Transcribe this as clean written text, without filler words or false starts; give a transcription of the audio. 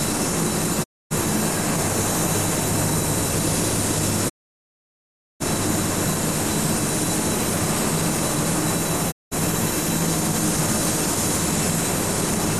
(no speech)